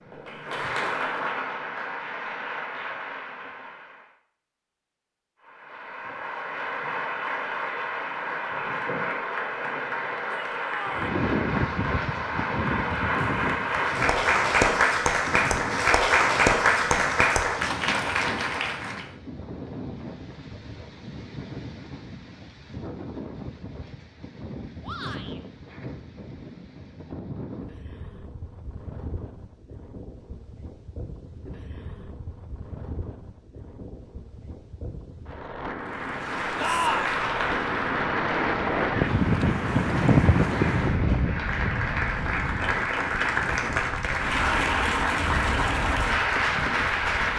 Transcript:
(no speech)